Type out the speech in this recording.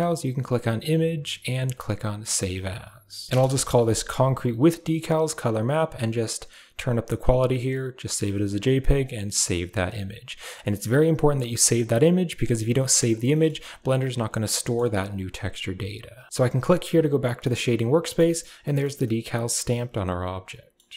decals, you can click on image and click on save as. And I'll just call this concrete with decals color map and just turn up the quality here, just save it as a JPEG and save that image. And it's very important that you save that image, because if you don't save the image, Blender's not going to store that new texture data. So I can click here to go back to the shading workspace, and there's the decals stamped on our object.